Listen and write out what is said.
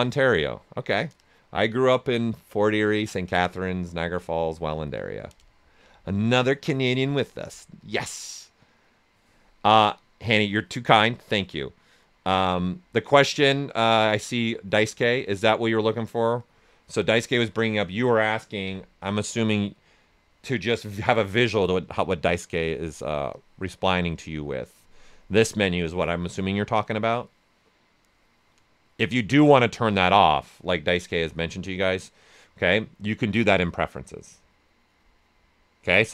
Ontario. Okay. I grew up in Fort Erie, St. Catharines, Niagara Falls, Welland area. Another Canadian with us. Yes. Hanny, you're too kind. Thank you. The question, I see Dice K. Is that what you were looking for? So Dice K was bringing up, you were asking, I'm assuming, to just have a visual to what Dice K is responding to you with. This menu is what I'm assuming you're talking about. If you do want to turn that off, like Dice K has mentioned to you guys, okay, you can do that in preferences. Okay, so